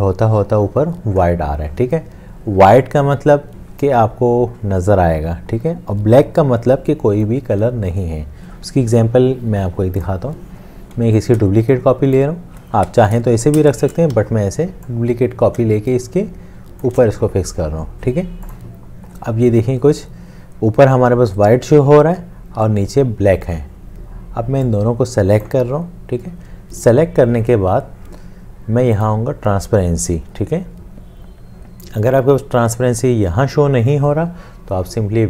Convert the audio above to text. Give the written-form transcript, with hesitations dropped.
होता होता ऊपर वाइट आ रहा है, ठीक है। वाइट का मतलब कि आपको नज़र आएगा, ठीक है, और ब्लैक का मतलब कि कोई भी कलर नहीं है। उसकी एग्जांपल मैं आपको एक दिखाता हूँ। मैं किसी डुप्लीकेट कॉपी ले रहा हूँ, आप चाहें तो ऐसे भी रख सकते हैं, बट मैं ऐसे डुप्लीकेट कॉपी लेके इसके ऊपर इसको फिक्स कर रहा हूँ, ठीक है। अब ये देखें, कुछ ऊपर हमारे पास वाइट शो हो रहा है और नीचे ब्लैक है। अब मैं इन दोनों को सेलेक्ट कर रहा हूँ, ठीक है। सेलेक्ट करने के बाद मैं यहाँ आऊँगा ट्रांसपेरेंसी, ठीक है। अगर आपके पास ट्रांसपेरेंसी यहाँ शो नहीं हो रहा तो आप सिंपली